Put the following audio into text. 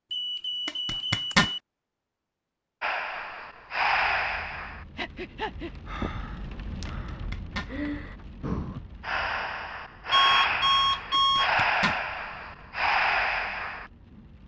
(no speech)